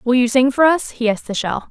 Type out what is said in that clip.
Will you sing for us? He asked the shell.